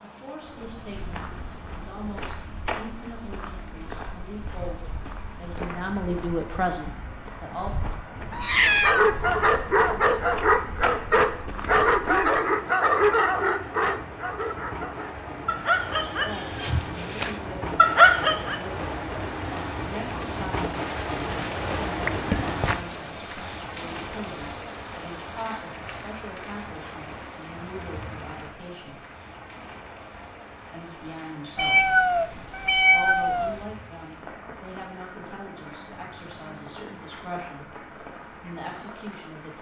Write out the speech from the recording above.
A forceful statement is almost infinitely increased when we hold, as we nominally do at present, that all the exercise is taught as a special accomplishment and removal from avocation, that is beyond themselves. Although, unlike them, they have enough intelligence to exercise a certain discretion in the execution of the